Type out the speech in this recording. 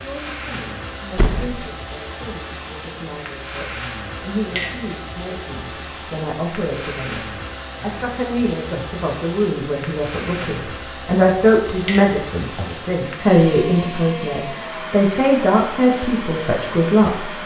And he refused mercy when I offered it to him. I struck a needle just above the wound where he wasn't looking, and I stroked his medicine ever since. Hellier interposed Ned. They say dark-haired people fetch good luck.